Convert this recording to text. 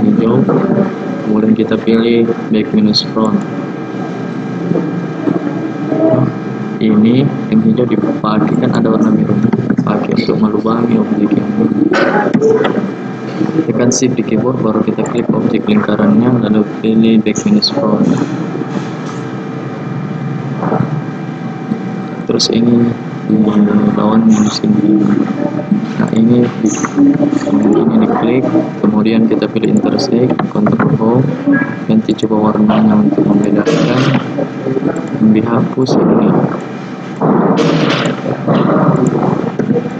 hijau, kemudian kita pilih back minus front. Ini yang hijau dipakai, kan ada warna biru, pakai untuk melubangi objek ini. Tekan shift di keyboard, baru kita klik objek lingkarannya, lalu pilih back minus front. Terus ini lawan minus ini. Nah ini diklik, kemudian kita pilih intersect, Ctrl home, ganti coba warnanya untuk membedakan, dihapus ini.